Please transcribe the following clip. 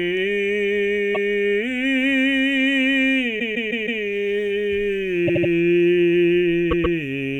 (no speech)